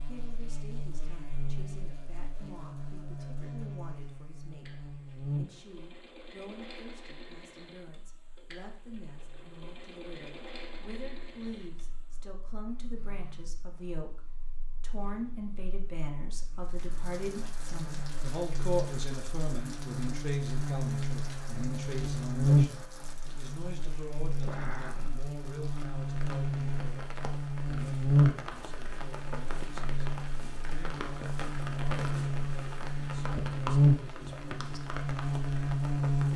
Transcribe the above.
He had overstayed his time, chasing a fat moth he particularly wanted for his mate, and she, growing thirsty past endurance, left the nest and went to the widow. Withered leaves still clung to the branches of the oak, torn and faded banners of the departed summer. The whole court was in a ferment with intrigues of gallantry and intrigues of ambition. It was noised abroad that he had more real power to hold than